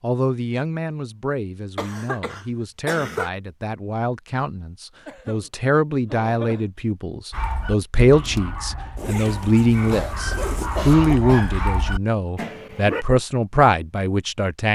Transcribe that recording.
Although the young man was brave, as we know, he was terrified at that wild countenance, those terribly dilated pupils, those pale cheeks, and those bleeding lips. Cruelly wounded, as you know, that personal pride by which D'Artagnan